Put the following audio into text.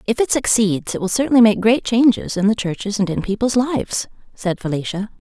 If it succeeds, it will certainly make great changes in the churches and in people's lives, said Felicia.